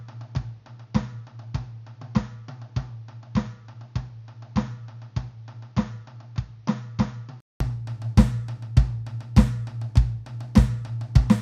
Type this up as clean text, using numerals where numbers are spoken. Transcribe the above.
(no speech)